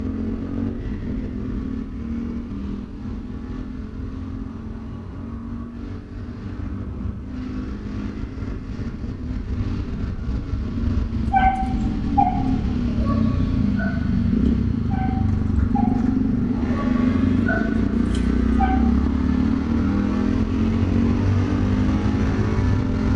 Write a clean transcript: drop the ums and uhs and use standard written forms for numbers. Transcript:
(no speech)